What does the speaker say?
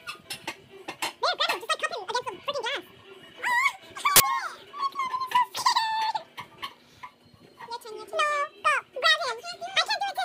(no speech)